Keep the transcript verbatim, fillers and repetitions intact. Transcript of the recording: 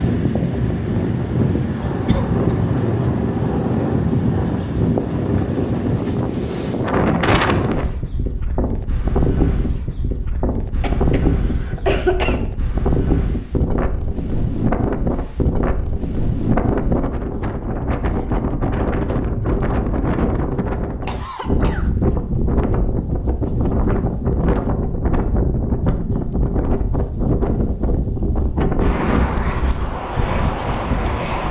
(no speech)